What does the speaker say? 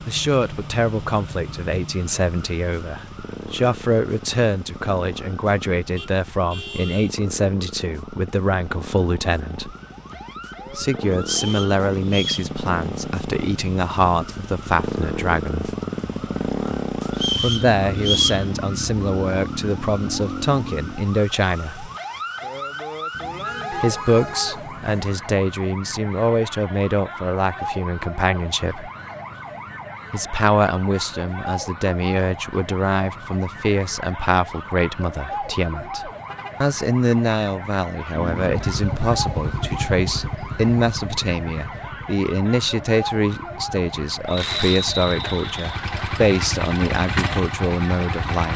The short but terrible conflict of 1870 over, Joffre returned to college and graduated therefrom in 1872 with the rank of full lieutenant. Sigurd similarly makes his plans after eating the heart of the Fafnir dragon. From there he was sent on similar work to the province of Tonkin, Indochina. His books and his daydreams seem always to have made up for a lack of human companionship. His power and wisdom as the demiurge were derived from the fierce and powerful Great Mother, Tiamat. As in the Nile Valley, however, it is impossible to trace in Mesopotamia the initiatory stages of prehistoric culture based on the agricultural mode of life.